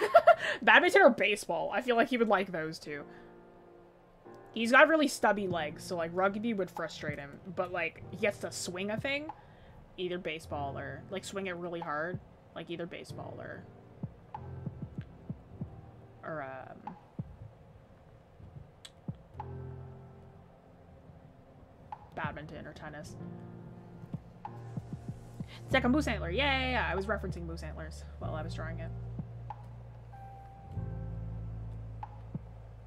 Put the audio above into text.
Badminton or baseball? I feel like he would like those two. He's got really stubby legs, so, like, rugby would frustrate him. But, like, he gets to swing a thing. Either baseball or, like, swing it really hard. Like, either baseball or badminton or tennis. Second moose antler. Yeah. I was referencing moose antlers while I was drawing it.